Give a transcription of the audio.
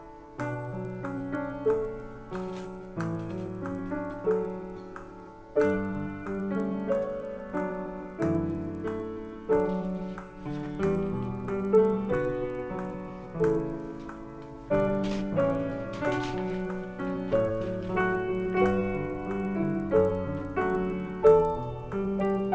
(no speech)